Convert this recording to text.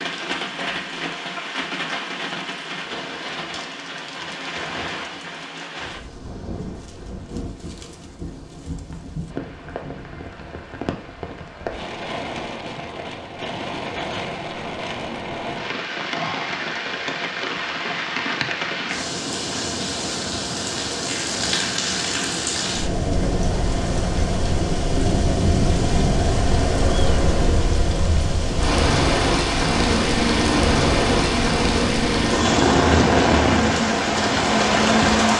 (no speech)